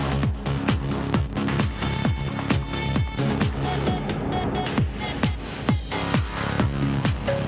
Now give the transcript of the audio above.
(no speech)